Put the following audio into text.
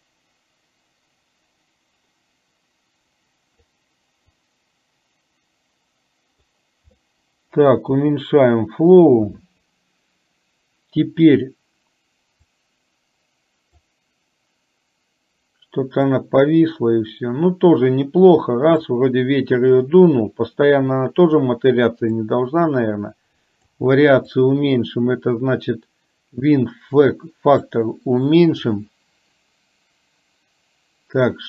Так, уменьшаем flow. Теперь что-то она повисла и все. Ну, тоже неплохо. Раз, вроде ветер ее дунул. Постоянно она тоже мотыляться не должна, наверное. Вариацию уменьшим. Это значит wind factor уменьшим. Так,